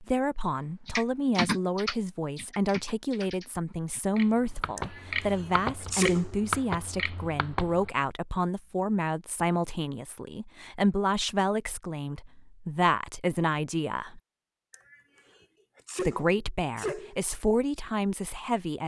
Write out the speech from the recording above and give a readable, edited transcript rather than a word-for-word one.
Thereupon, Ptolemaeus lowered his voice and articulated something so mirthful that a vast and enthusiastic grin broke out upon the four mouths simultaneously, and Blachevelle exclaimed, "That is an idea. The Great Bear is 40 times as heavy as